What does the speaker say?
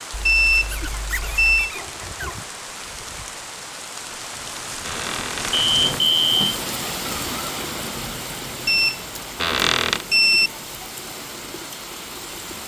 (no speech)